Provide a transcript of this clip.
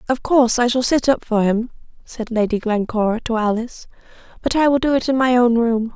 "Of course I shall sit up for him," said Lady Glencora to Alice, "but I will do it in my own room.